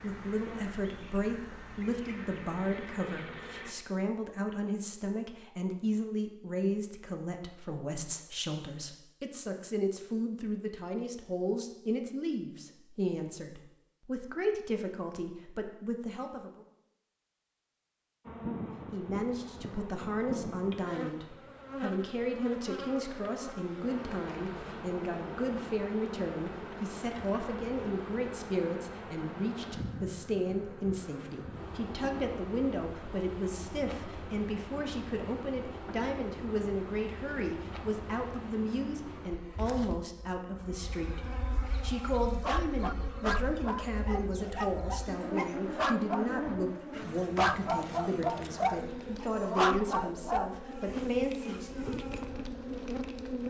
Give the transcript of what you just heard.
With little effort, Braith lifted the barred cover, scrambled out on his stomach, and easily raised Colette from West's shoulders. "It sucks in its food through the tiniest holes in its leaves," he answered. With great difficulty, but with the help of a boy, he managed to put the harness on Diamond, having carried him to King's Cross in good time and got a good fare in return. He set off again in great spirits and reached the stand in safety. She tugged at the window, but it was stiff, and before she could open it, Diamond, who was in a great hurry, was out of the mews and almost out of the street. She called, "Diamond!" The drunken cabman was a tall, stout man who did not look one to take liberties with. He thought of the answer himself, but fancied